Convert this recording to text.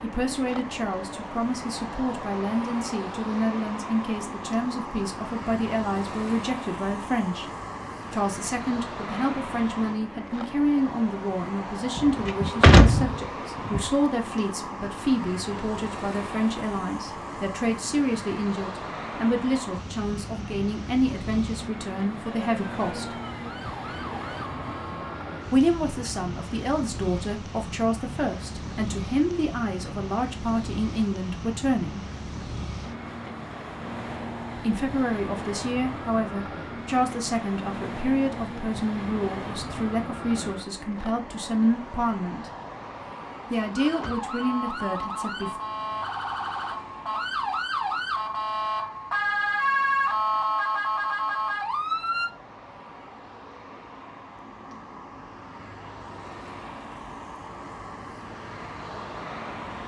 He persuaded Charles to promise his support by land and sea to the Netherlands in case the terms of peace offered by the Allies were rejected by the French. Charles II, with the help of French money, had been carrying on the war in opposition to the wishes of his subjects, who saw their fleets but feebly supported by their French allies, their trade seriously injured, and with little chance of gaining any advantageous return for the heavy cost. William was the son of the eldest daughter of Charles I, and to him the eyes of a large party in England were turning. In February of this year, however, Charles II, after a period of personal rule, was through lack of resources compelled to summon Parliament. The ideal which William III had set before